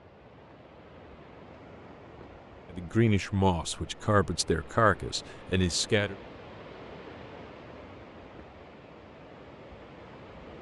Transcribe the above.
The greenish moss which carpets their carcass and is scattered